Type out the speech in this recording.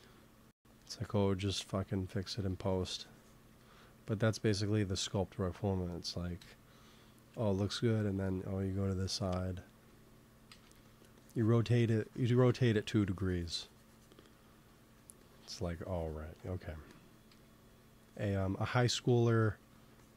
It's like, oh, just fucking fix it in post. But that's basically the sculpt work format. It's like, oh, it looks good, and then, oh, you go to this side. You rotate it 2 degrees. It's like, oh, right, okay. A high schooler